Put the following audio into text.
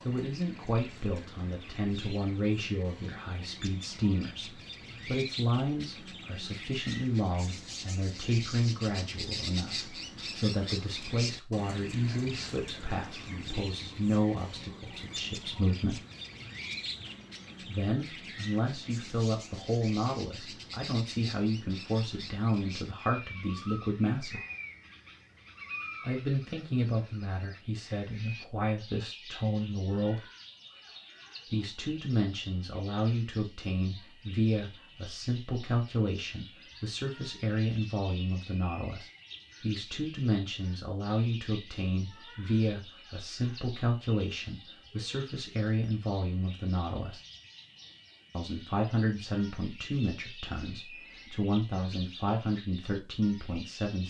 so it isn't quite built on the 10-to-1 ratio of your high-speed steamers, but its lines are sufficiently long and their tapering gradual enough so that the displaced water easily slips past and poses no obstacle to the ship's movement. Then, unless you fill up the whole Nautilus, I don't see how you can force it down into the heart of these liquid masses. "I've been thinking about the matter," he said in the quietest tone in the world. "These 2 dimensions allow you to obtain, via a simple calculation, the surface area and volume of the Nautilus. These 2 dimensions allow you to obtain, via a simple calculation, the surface area and volume of the Nautilus. 1,507.2 metric tons to 1,513.76